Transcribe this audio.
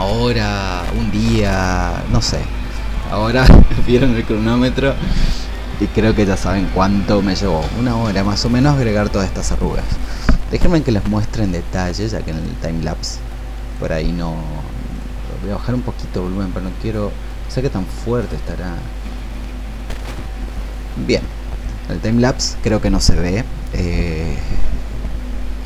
hora, un día, no sé. Ahora vieron el cronómetro y creo que ya saben cuánto me llevó. 1 hora más o menos agregar todas estas arrugas. Déjenme que les muestre en detalle, ya que en el timelapse por ahí no... Voy a bajar un poquito el volumen, pero no quiero... sé qué tan fuerte estará. Bien, el timelapse creo que no se ve.